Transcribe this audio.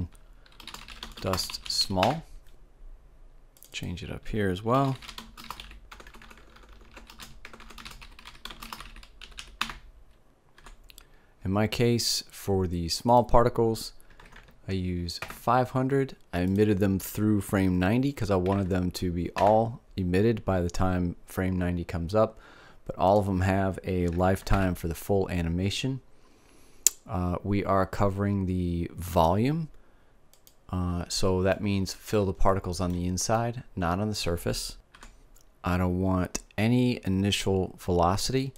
dust small. Change it up here as well. In my case, for the small particles, I use 500. I emitted them through frame 90 because I wanted them to be all emitted by the time frame 90 comes up, but all of them have a lifetime for the full animation. We are covering the volume, so that means fill the particles on the inside, not on the surface. I don't want any initial velocity.